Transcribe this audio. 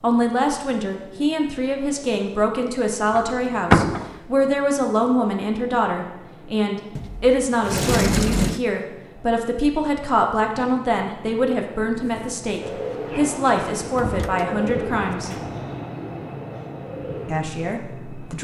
Only last winter, he and 3 of his gang broke into a solitary house where there was a lone woman and her daughter. And it is not a story for you to hear, but if the people had caught Black Donald then, they would have burned him at the stake. His life is forfeit by 100 crimes. Cashier?